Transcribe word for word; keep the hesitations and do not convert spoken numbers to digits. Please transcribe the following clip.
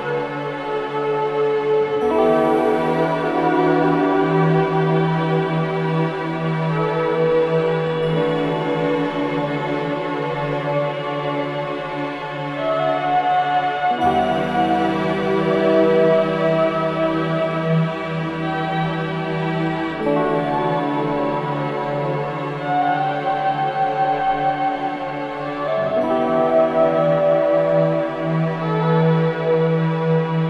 (no speech)